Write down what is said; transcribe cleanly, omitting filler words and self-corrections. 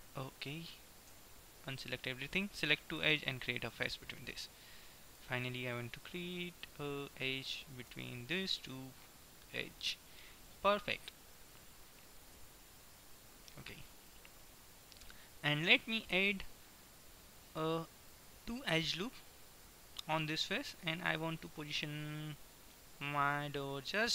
Okay, unselect everything, select two edge and create a face between this. Finally I want to create a edge between these two edge. Perfect. Okay, and let me add a 2 edge loop on this face, and I want to position my door just